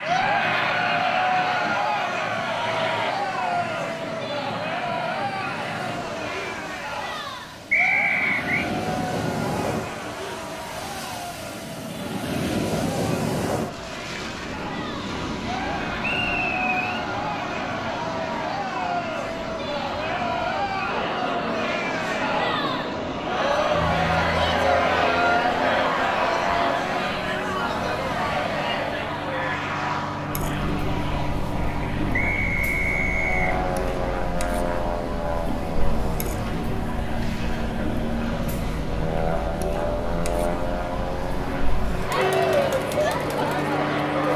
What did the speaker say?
(no speech)